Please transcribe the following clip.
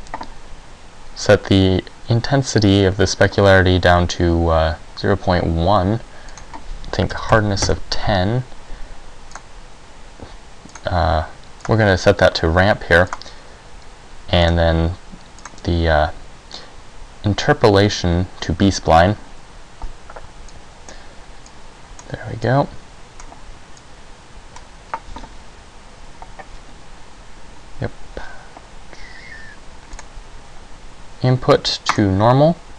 set the intensity of the specularity down to 0.1, think hardness of 10. We're going to set that to ramp here, and then the interpolation to B-spline. There we go. Yep. Input to normal.